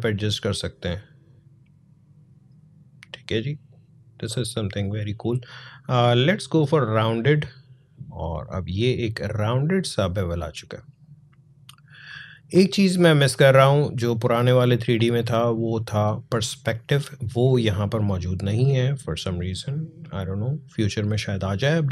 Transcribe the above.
Adjust कर सकते हैं। ठीक है जी, this is something very cool. Let's go for rounded, और अब ये एक राउंडेड सा बेवल आ चुका है। एक चीज़ मैं मिस कर रहा हूँ जो पुराने वाले 3D में था, वो था पर्सपेक्टिव, वो यहाँ पर मौजूद नहीं है for some reason, I don't know, future में शायद आ जाए।